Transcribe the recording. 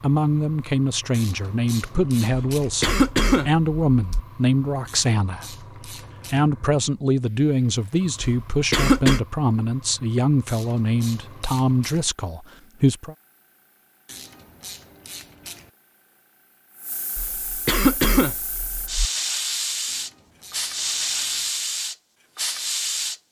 Among them came a stranger named Pudd'nhead Wilson, and a woman named Roxana. And presently the doings of these two pushed up into prominence a young fellow named Tom Driscoll, whose